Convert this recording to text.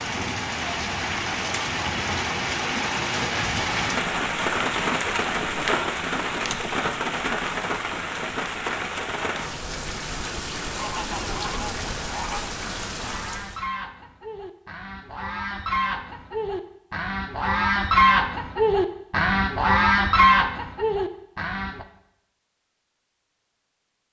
(no speech)